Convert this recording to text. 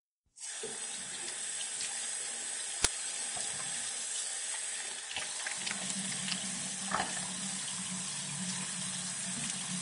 (no speech)